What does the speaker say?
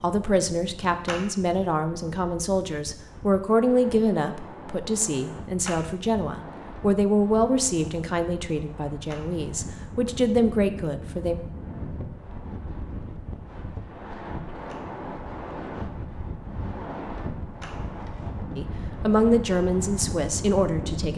All the prisoners, captains, men-at-arms, and common soldiers were accordingly given up, put to sea, and sailed for Genoa, where they were well received and kindly treated by the Genoese, which did them great good, for they among the Germans and Swiss in order to take